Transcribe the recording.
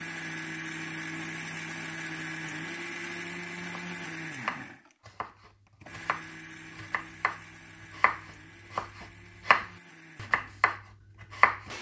(no speech)